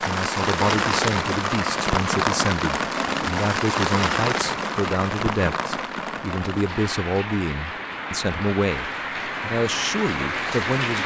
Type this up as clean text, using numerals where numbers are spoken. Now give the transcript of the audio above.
and I saw the body descend to the beasts whence it descended, and that which was in the heights go down to the depths, even to the abyss of all being, and sent him away. And I assure you that when it was